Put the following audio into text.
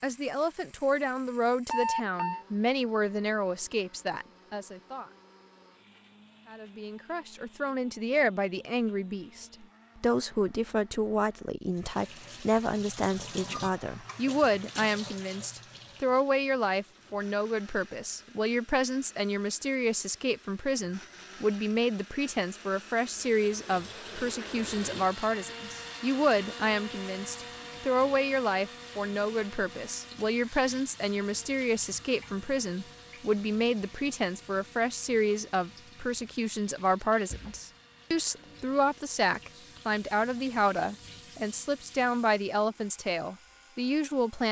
As the elephant tore down the road to the town, many were the narrow escapes that, as I thought, had of being crushed or thrown into the air by the angry beast. Those who differ too widely in type never understand each other. You would, I am convinced, throw away your life for no good purpose, while your presence and your mysterious escape from prison would be made the pretense for a fresh series of persecutions of our partisans. You would, I am convinced, throw away your life for no good purpose, while your presence and your mysterious escape from prison would be made the pretense for a fresh series of persecutions of our partisans. Zeus threw off the sack, climbed out of the howdah, and slipped down by the elephant's tail, the usual plan